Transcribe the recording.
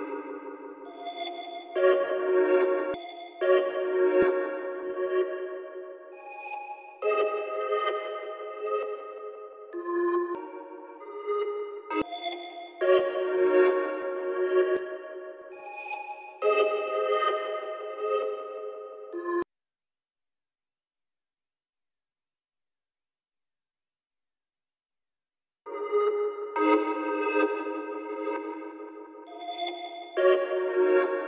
(no speech)